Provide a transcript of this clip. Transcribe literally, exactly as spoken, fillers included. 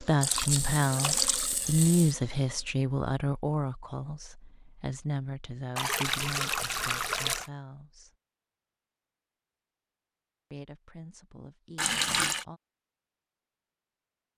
Thus compelled, the muse of history will utter oracles, as never to those who do not respect themselves. Creative principle of each